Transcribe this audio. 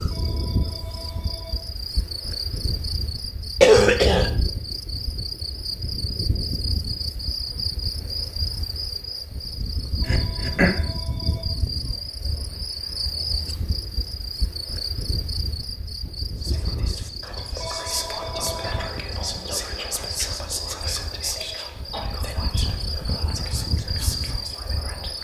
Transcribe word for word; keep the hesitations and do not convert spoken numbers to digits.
(no speech)